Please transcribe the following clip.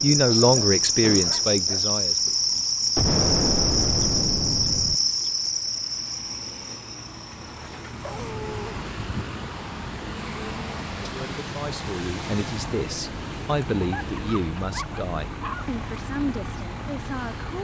You no longer experience vague desires. A word of advice for you, and it is this. I believe that you must die. For some distance, they saw a